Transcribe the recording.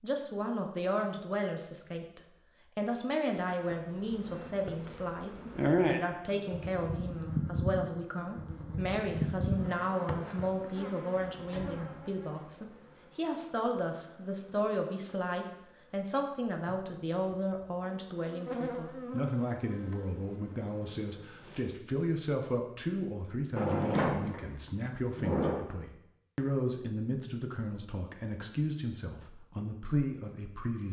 Just one of the orange dwellers escaped, and as Mary and I were the means of saving his life, All right. and are taking care of him as well as we can, Mary has him now on a small piece of orange rind in a pillbox. He has told us the story of his life and something about the other orange-dwelling people. Nothing like it in the world. Old McDowell says, just fill yourself up 2 or 3 times a day and you can snap your fingers at the plate. He rose in the midst of the colonel's talk and excused himself on the plea of a previous